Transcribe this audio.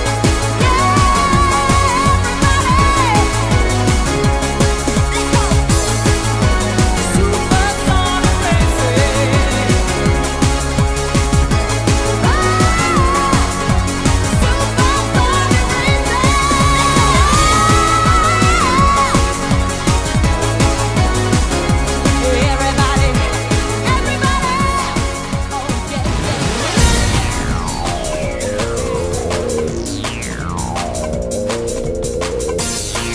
(no speech)